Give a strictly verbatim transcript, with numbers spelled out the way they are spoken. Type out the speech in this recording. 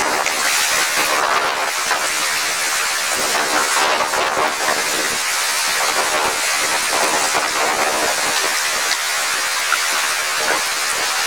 (no speech)